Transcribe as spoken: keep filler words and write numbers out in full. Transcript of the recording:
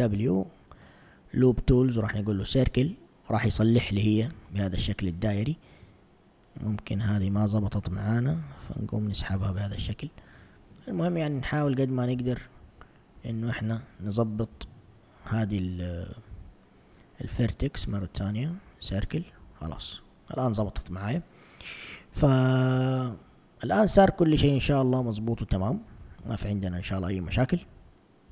دبليو لوب تولز وراح نقول له سيركل، راح يصلح لي هي بهذا الشكل الدائري. ممكن هذه ما زبطت معانا فنقوم نسحبها بهذا الشكل. المهم يعني نحاول قد ما نقدر انه احنا نظبط هذه الفيرتكس مرة ثانية. سيركل خلاص الان زبطت معايا. فالان صار كل شيء ان شاء الله مظبوط وتمام، ما في عندنا ان شاء الله اي مشاكل.